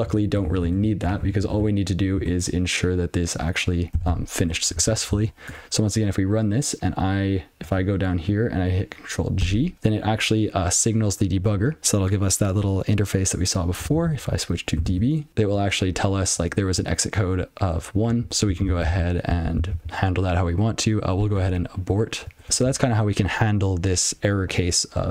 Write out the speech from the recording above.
Luckily, you don't really need that because all we need to do is ensure that this actually finished successfully. So once again, if we run this and if I go down here and I hit Control-G, then it actually signals the debugger. So it'll give us that little interface that we saw before. If I switch to DB, it will actually tell us like there was an exit code of 1. So we can go ahead and handle that how we want to. We'll go ahead and abort. So that's kind of how we can handle this error case of